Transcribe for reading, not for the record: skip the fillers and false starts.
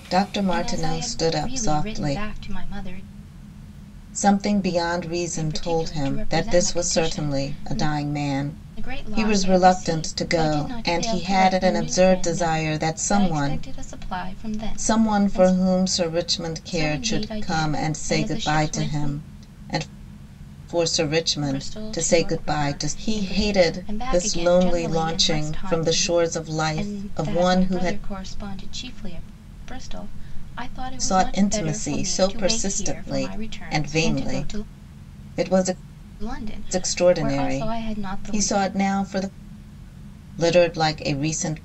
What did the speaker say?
Dr. Martineau stood up softly. Something beyond reason told him that this was certainly a dying man. He was reluctant to go, and he had an absurd desire that someone for whom Sir Richmond cared should come and say goodbye to him, and for Sir Richmond to say goodbye to. He hated this lonely launching from the shores of life of one who had sought intimacy so persistently and vainly. It was extraordinary. He saw it now for the littered like a recent